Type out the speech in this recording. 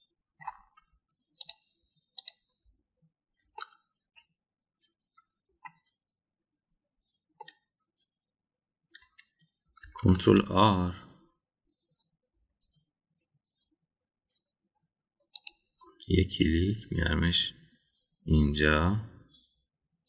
Ctrl R. یک کلیک میارمش اینجا.